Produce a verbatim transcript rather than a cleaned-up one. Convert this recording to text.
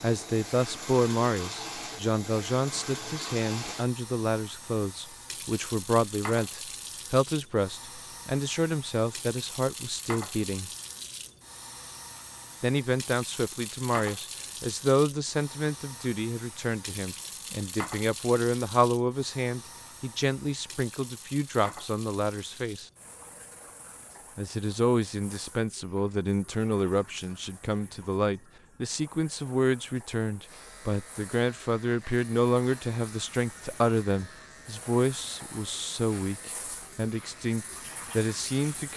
As they thus bore Marius, Jean Valjean slipped his hand under the latter's clothes, which were broadly rent, felt his breast, and assured himself that his heart was still beating. Then he bent down swiftly to Marius, as though the sentiment of duty had returned to him, and dipping up water in the hollow of his hand, he gently sprinkled a few drops on the latter's face. As it is always indispensable that internal eruptions should come to the light, the sequence of words returned, but the grandfather appeared no longer to have the strength to utter them. His voice was so weak and extinct that it seemed to